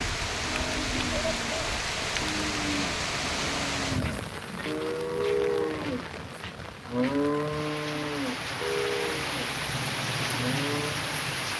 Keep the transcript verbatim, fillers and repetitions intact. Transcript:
(no speech)